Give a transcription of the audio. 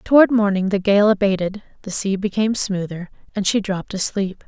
Toward morning the gale abated, the sea became smoother, and she dropped asleep.